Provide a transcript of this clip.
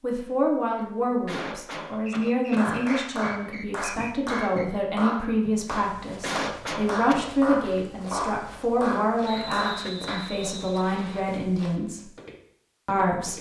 With 4 wild warriors, or as near them as English children could be expected to go without any previous practice, they rushed through the gate and struck 4 warlike attitudes in face of the line of Red Indians. Arves,